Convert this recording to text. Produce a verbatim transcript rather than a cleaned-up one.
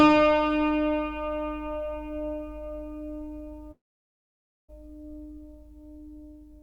(no speech)